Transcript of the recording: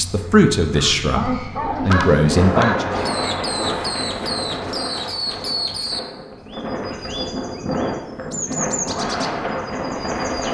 the fruit of this shrub and grows in bunches.